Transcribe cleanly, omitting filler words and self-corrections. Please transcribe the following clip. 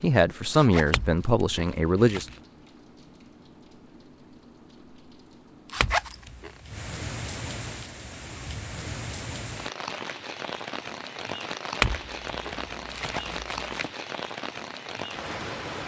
He had for some years been publishing a religious